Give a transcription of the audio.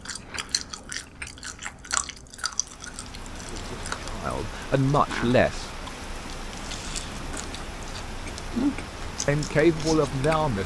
And much less. Same capable of Narmis